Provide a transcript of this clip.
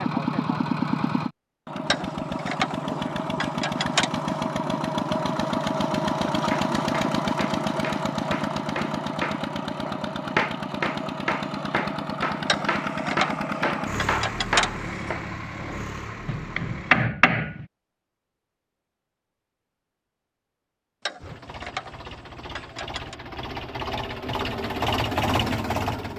(no speech)